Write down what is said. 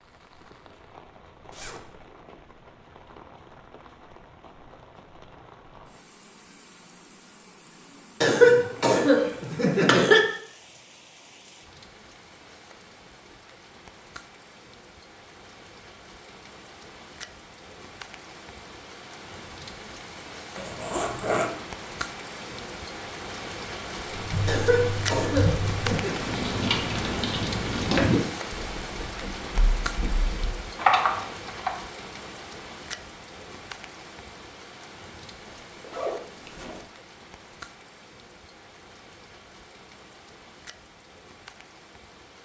(no speech)